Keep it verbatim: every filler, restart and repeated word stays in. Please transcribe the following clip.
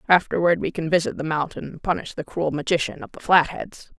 Afterward we can visit the mountain and punish the cruel magician of the Flatheads.